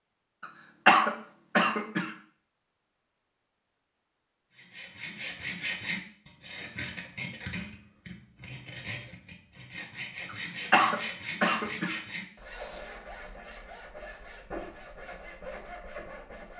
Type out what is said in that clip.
(no speech)